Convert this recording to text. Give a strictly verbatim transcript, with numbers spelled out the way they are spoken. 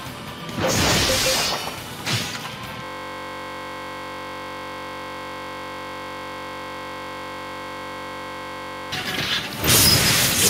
(no speech)